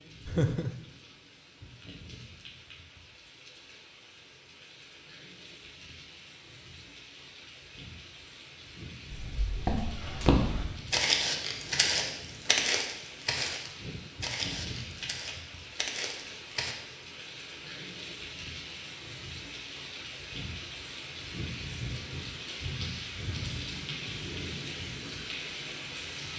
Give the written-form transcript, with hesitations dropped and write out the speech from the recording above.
(no speech)